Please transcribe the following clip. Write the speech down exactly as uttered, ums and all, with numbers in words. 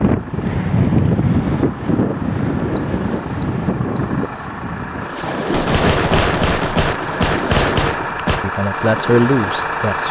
Let's her loose. Let's